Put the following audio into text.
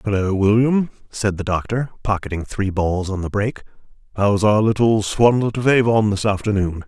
"Hello, William," said the doctor, pocketing 3 balls on the break. "How's our little Swanlet of Avon this afternoon?"